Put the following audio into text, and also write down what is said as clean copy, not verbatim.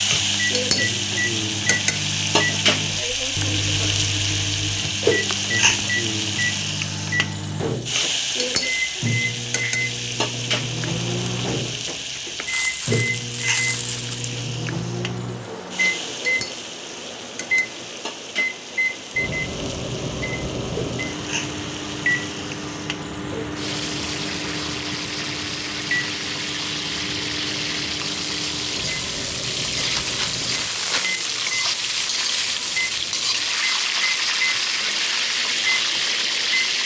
(no speech)